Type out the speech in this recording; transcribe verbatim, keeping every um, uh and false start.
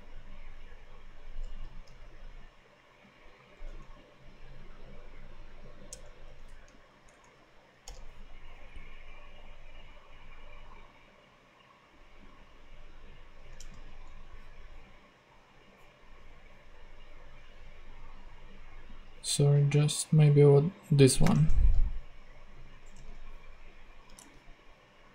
So just maybe what this one.